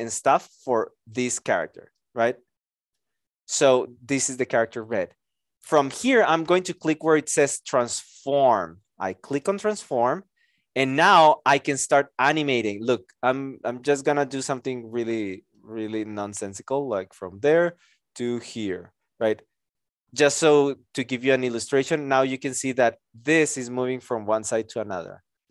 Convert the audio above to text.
and stuff for this character, right? So this is the character red. From here, I'm going to click where it says transform. I click on transform, and now I can start animating. Look, I'm just gonna do something really, really nonsensical, like from there to here, right? Just so to give you an illustration, now you can see that this is moving from one side to another.